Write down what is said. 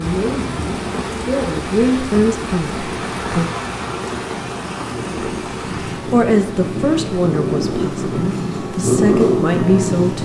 Or as the first wonder was possible, the second might be so too.